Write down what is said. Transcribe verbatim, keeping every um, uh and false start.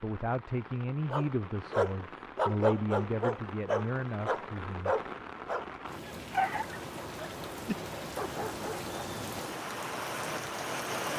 but without taking any heed of the sword, Milady endeavored to get near enough to him.